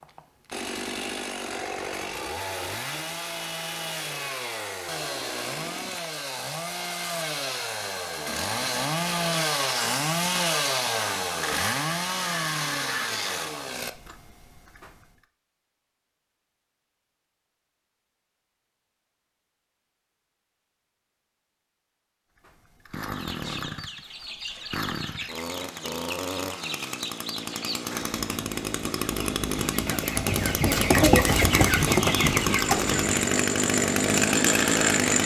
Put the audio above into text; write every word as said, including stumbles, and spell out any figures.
(no speech)